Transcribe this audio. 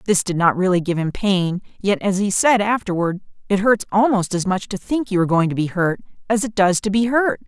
This did not really give him pain, yet as he said afterward, "It hurts almost as much to think you are going to be hurt as it does to be hurt."